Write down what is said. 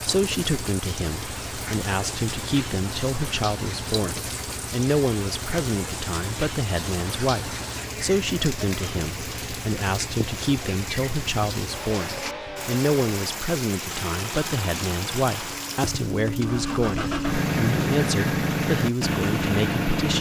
So she took them to him, and asked him to keep them till her child was born. And no one was present at the time but the headman's wife. So she took them to him, and asked him to keep them till her child was born. And no one was present at the time but the headman's wife. Asked him where he was going, and he answered that he was going to make a petition